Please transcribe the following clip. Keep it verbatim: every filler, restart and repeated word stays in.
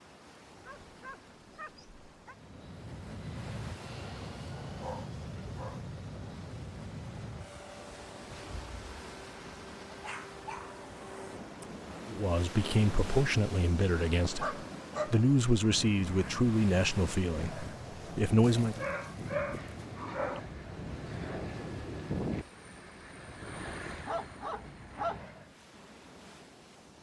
Was became proportionately embittered against it. The news was received with truly national feeling. If noise might...